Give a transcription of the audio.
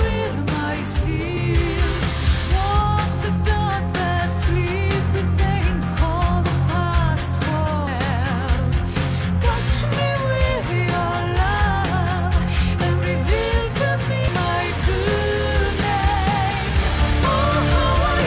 (no speech)